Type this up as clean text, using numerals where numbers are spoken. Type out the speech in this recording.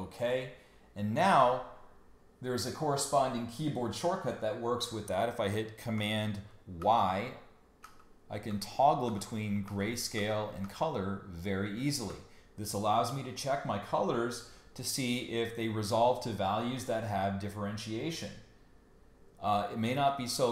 Okay, and now there's a corresponding keyboard shortcut that works with that. If I hit Command Y, I can toggle between grayscale and color very easily. This allows me to check my colors to see if they resolve to values that have differentiation. It may not be so